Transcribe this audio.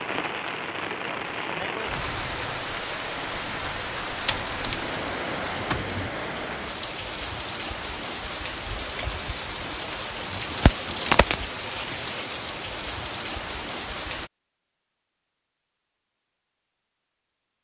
(no speech)